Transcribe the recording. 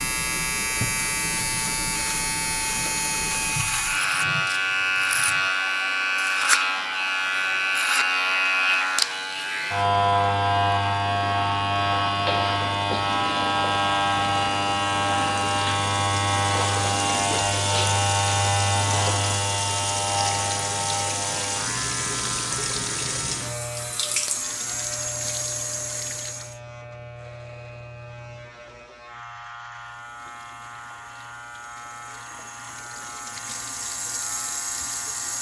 (no speech)